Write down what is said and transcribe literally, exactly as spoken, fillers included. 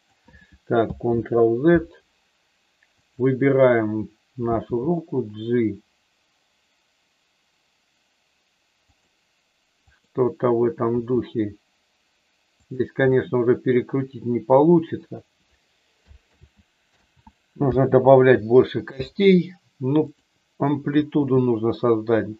Так, контрол-зет. Выбираем нашу руку G. Что-то в этом духе. Здесь, конечно, уже перекрутить не получится. Нужно добавлять больше костей. Ну, амплитуду нужно создать